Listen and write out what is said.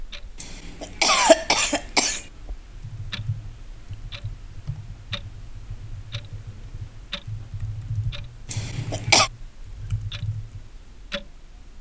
(no speech)